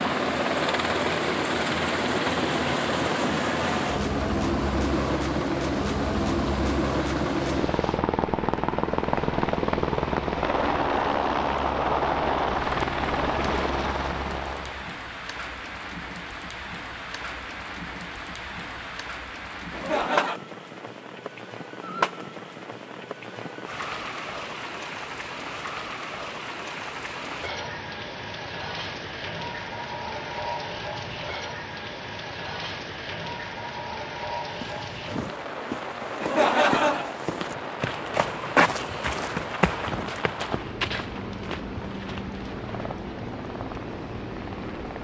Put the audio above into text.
(no speech)